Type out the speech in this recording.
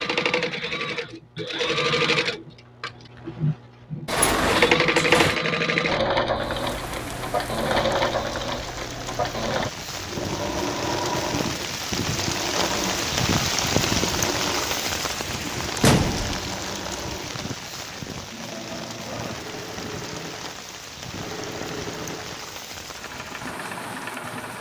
(no speech)